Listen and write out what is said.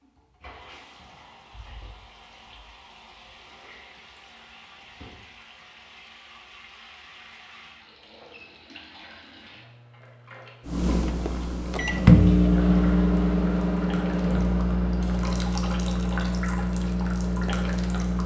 (no speech)